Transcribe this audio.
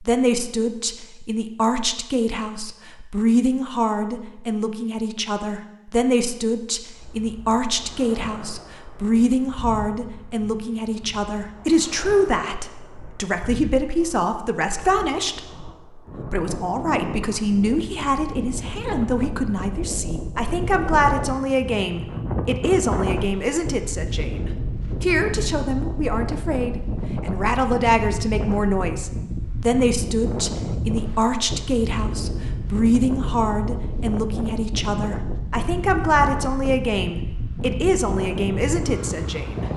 Then they stood in the arched gatehouse, breathing hard and looking at each other. Then they stood in the arched gatehouse, breathing hard and looking at each other. It is true that, directly he bit a piece off, the rest vanished. But it was all right because he knew he had it in his hand, though he could neither see. "I think I'm glad it's only a game." "It is only a game, isn't it?" said Jane. "Here to show them we aren't afraid, and rattle the daggers to make more noise." Then they stood in the arched gatehouse, breathing hard and looking at each other. "I think I'm glad it's only a game." "It is only a game, isn't it?" said Jane.